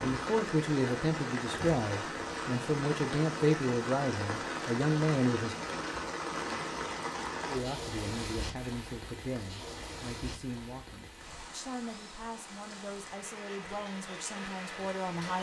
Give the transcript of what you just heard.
In the course which we have attempted to describe, and from which a damp vapor was rising, a young man with his curiosity among the inhabitants of Patran might be seen walking. Each time that he passed one of those isolated dwellings which sometimes border on the high